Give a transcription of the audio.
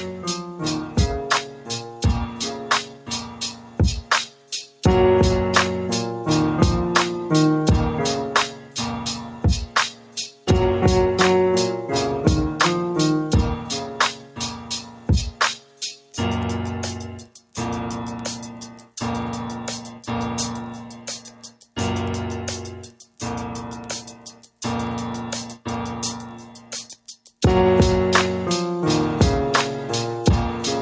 (no speech)